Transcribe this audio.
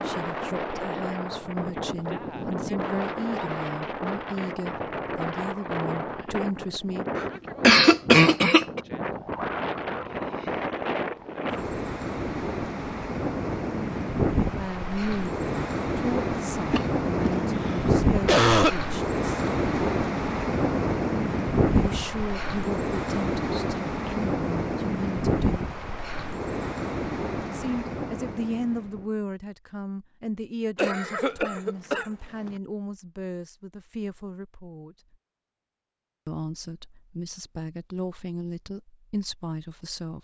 She had dropped her hands from her chin, and seemed very eager now, more eager than the other woman, to interest me. Moving toward the side of the mountain whose slopes reached us. Are you sure you won't be tempted to tell anyone what you mean to do? It seemed as if the end of the world had come, and the eardrums of Tom and his companion almost burst with the fearful report. answered Mrs. Baggert, laughing a little in spite of herself.